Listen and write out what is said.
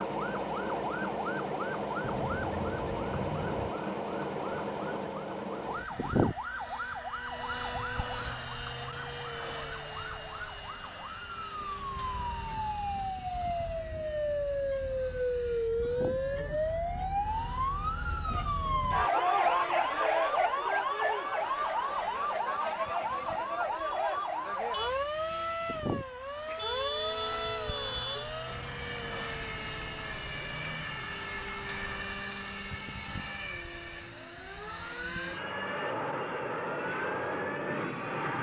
(no speech)